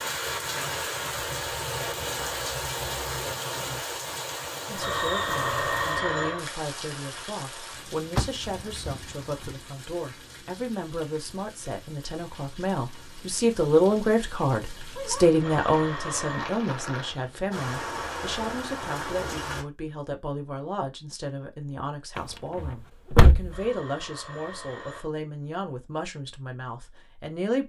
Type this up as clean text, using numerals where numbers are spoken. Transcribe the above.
Mrs. Dorothy until nearly 5:30 o'clock, when Mrs. Shadd herself drove up to the front door. Every member of the smart set in the 10 o'clock mail received a little engraved card stating that owing to sudden illness in the Shadd family, the Shadders' account for that evening would be held at Bolivar Lodge instead of in the Onyx House ballroom. I conveyed a luscious morsel of filet mignon with mushrooms to my mouth, and nearly